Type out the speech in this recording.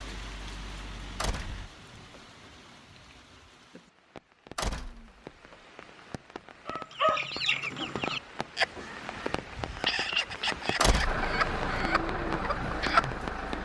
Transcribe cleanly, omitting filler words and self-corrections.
(no speech)